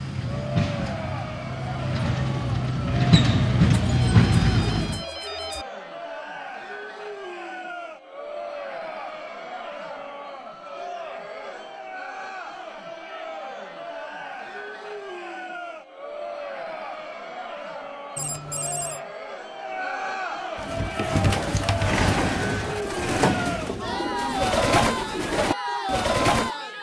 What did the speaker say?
(no speech)